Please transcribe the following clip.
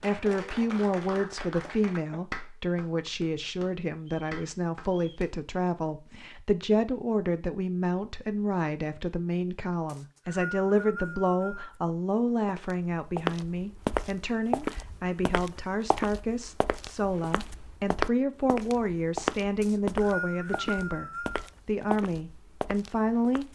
After a few more words with the female, during which she assured him that I was now fully fit to travel, the judge ordered that we mount and ride after the main column. As I delivered the blow, a low laugh rang out behind me, and turning, I beheld Tartarchus, Sola, and 3 or 4 warriors standing in the doorway of the chamber, the army, and finally